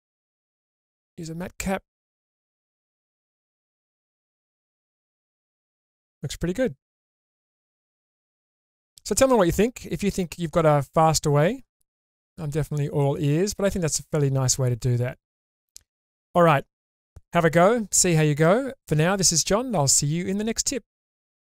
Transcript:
He's a Madcap. Looks pretty good. So tell me what you think. If you think you've got a faster way, I'm definitely all ears, but I think that's a fairly nice way to do that. All right, have a go, see how you go. For now, this is John. I'll see you in the next tip.